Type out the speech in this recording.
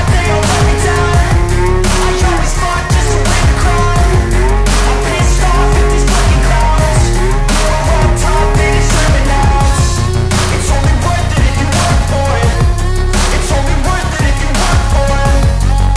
(no speech)